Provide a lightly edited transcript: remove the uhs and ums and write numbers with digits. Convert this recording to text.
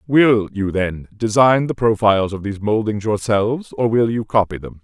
Will you then design the profiles of these moldings yourselves, or will you copy them?